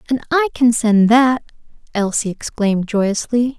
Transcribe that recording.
And I can send that," Elsie exclaimed joyously.